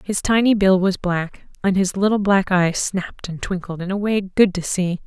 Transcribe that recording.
His tiny bill was black, and his little black eyes snapped and twinkled in a way good to see.